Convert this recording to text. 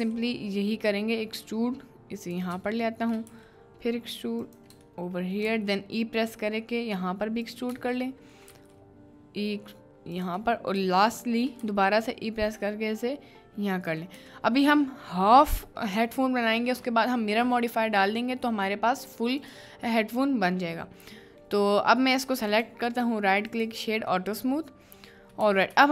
Simply यही करेंगे, extrude, इसे यहाँ पर ले आता हूँ, फिर extrude over here, then E press करके यहाँ पर भी एक्सट्रूड कर लें, ई यहाँ पर, और लास्टली दोबारा से ई प्रेस करके इसे यहाँ कर लें। अभी हम हाफ हेडफोन बनाएंगे, उसके बाद हम मिरर मॉडिफायर डाल देंगे तो हमारे पास फुल हेडफोन बन जाएगा। तो अब मैं इसको सेलेक्ट करता हूँ, right click, shade, auto smooth, और अब